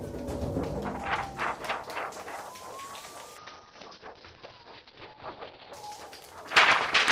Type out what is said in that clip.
(no speech)